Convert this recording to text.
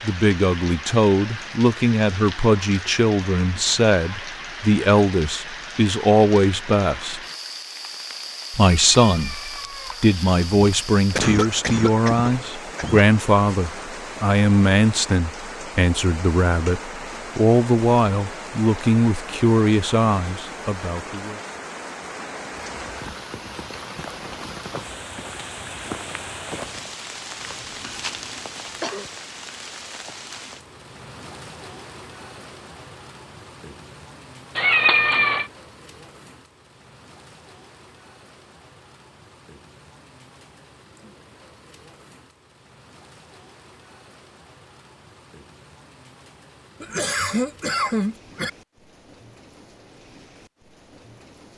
The big ugly toad, looking at her pudgy children, said, "The eldest is always best." "My son," did my voice bring tears to your eyes? "Grandfather, I am Manston," answered the rabbit, all the while looking with curious eyes about the room.